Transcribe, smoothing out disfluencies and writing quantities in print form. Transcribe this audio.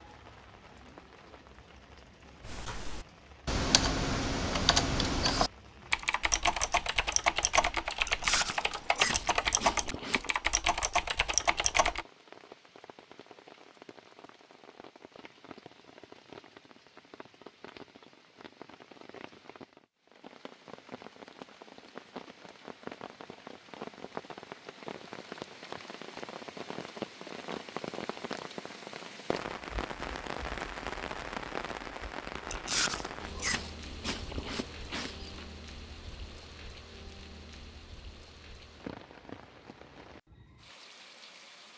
(no speech)